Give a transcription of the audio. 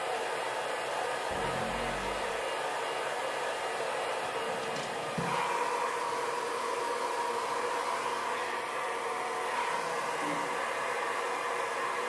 (no speech)